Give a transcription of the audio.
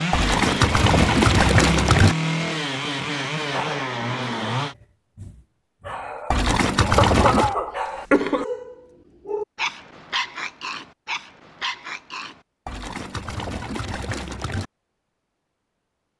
(no speech)